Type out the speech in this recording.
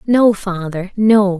No, Father, no.